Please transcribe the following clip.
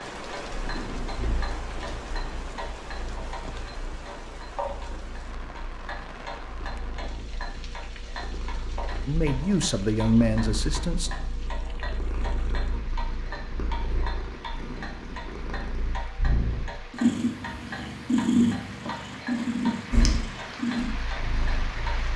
He made use of the young man's assistance.